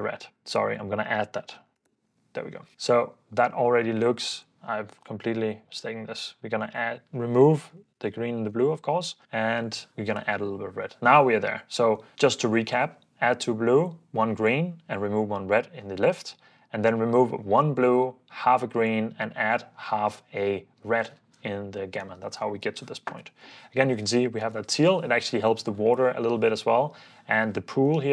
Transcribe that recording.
red. Sorry, I'm gonna add that. There we go. So that already looks, I've completely mistaken this. We're gonna remove the green and the blue, of course, and we're gonna add a little bit of red. Now we are there. So just to recap, add 2 blue, 1 green, and remove 1 red in the left, and then remove 1 blue, half a green, and add half a red in the gamma. That's how we get to this point. Again, you can see we have that teal. It actually helps the water a little bit as well. And the pool here